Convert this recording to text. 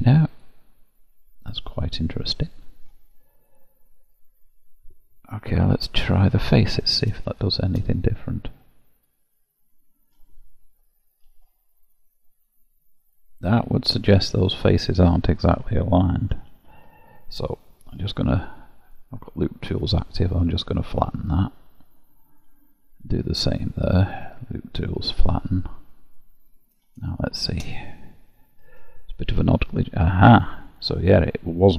Now, that's quite interesting. Okay, let's try the faces, see if that does anything different. That would suggest those faces aren't exactly aligned. So I'm just going to, I've got loop tools active, I'm just going to flatten that. Do the same there, loop tools, flatten. Now let's see. It's a bit of an odd glitch. Aha! So yeah, it was